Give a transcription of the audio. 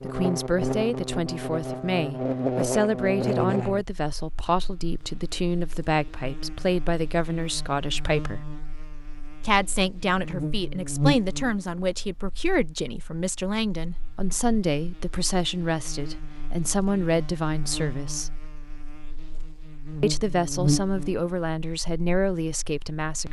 The Queen's birthday, the 24th of May, was celebrated on board the vessel Pottle Deep to the tune of the bagpipes played by the Governor's Scottish piper. Cad sank down at her feet and explained the terms on which he had procured Ginny from Mr. Langdon. On Sunday, the procession rested, and someone read divine service. To the vessel, some of the overlanders had narrowly escaped a massacre.